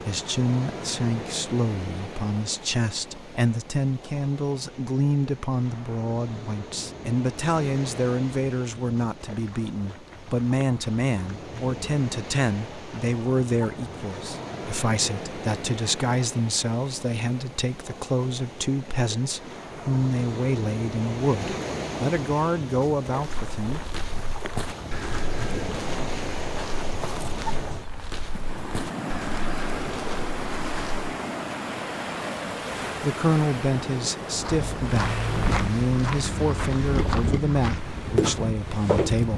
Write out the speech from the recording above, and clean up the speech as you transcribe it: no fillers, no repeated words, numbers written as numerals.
His chin sank slowly upon his chest, and the 10 candles gleamed upon the broad whites. In battalions, their invaders were not to be beaten, but man to man, or 10 to 10, they were their equals. Suffice it that to disguise themselves they had to take the clothes of 2 peasants whom they waylaid in a wood. Let a guard go about with him. The colonel bent his stiff back and ran his forefinger over the map which lay upon the table.